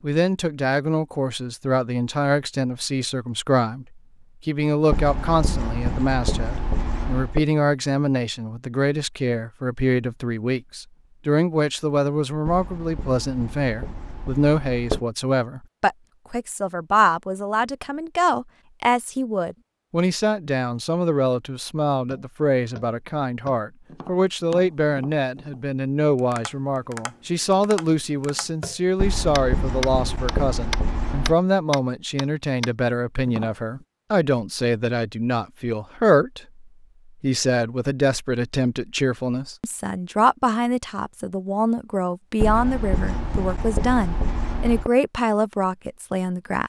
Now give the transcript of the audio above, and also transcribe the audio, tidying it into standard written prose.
We then took diagonal courses throughout the entire extent of sea circumscribed, keeping a lookout constantly at the masthead, and repeating our examination with the greatest care for a period of 3 weeks, during which the weather was remarkably pleasant and fair, with no haze whatsoever. But Quicksilver Bob was allowed to come and go as he would. When he sat down, some of the relatives smiled at the phrase about a kind heart, for which the late Baronet had been in no wise remarkable. She saw that Lucy was sincerely sorry for the loss of her cousin, and from that moment she entertained a better opinion of her. "I don't say that I do not feel hurt," he said, with a desperate attempt at cheerfulness. The sun dropped behind the tops of the walnut grove beyond the river. The work was done, and a great pile of rockets lay on the grass.